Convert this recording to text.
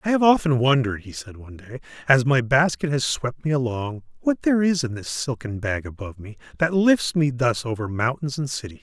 "I have often wondered," he said one day, "as my basket has swept me along, what there is in this silken bag above me that lifts me thus over mountains and cities.